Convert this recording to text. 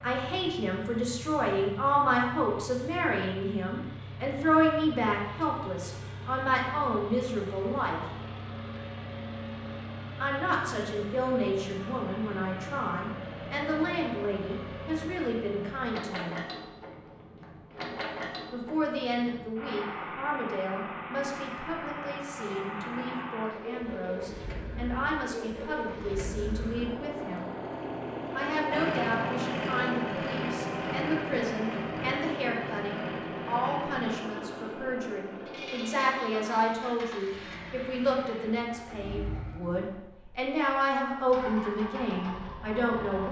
I hate him for destroying all my hopes of marrying him, and throwing me back helpless on my own miserable life. I'm not such an ill-natured woman when I try, and the landlady has really been kind to me. Before the end of the week, Armadale must be publicly seen to leave Thorpe Ambrose, and I must be publicly seen to leave with him. I have no doubt we should find the police, and the prison, and the hair-cutting, all punishments for perjury, exactly as I told you, if we looked at the next page, would. And now I have opened them again. I don't know